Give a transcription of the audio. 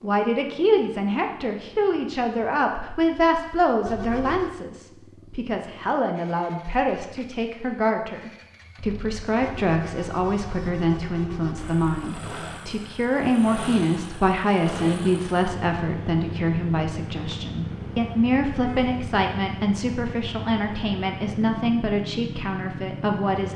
Why did Achilles and Hector hew each other up with vast blows of their lances? Because Helen allowed Paris to take her garter. To prescribe drugs is always quicker than to influence the mind. To cure a morphinist by Hyacinth needs less effort than to cure him by suggestion. Yet mere flippant excitement and superficial entertainment is nothing but a cheap counterfeit of what is